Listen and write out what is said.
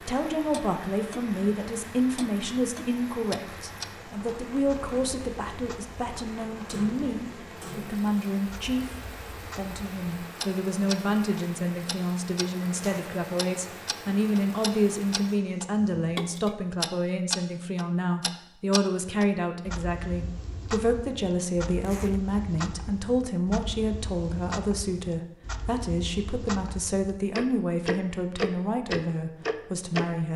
Tell General Barclay from me that his information is incorrect, and that the real course of the battle is better known to me, the Commander-in-Chief, than to him. Though there was no advantage in sending Cleon's division instead of Claparède's, and even in obvious inconvenience and delay in stopping Claparède and sending Friant now, the order was carried out exactly. Provoked the jealousy of the elderly magnate and told him what she had told her other suitor. That is, she put the matter so that the only way for him to obtain a right over her was to marry her.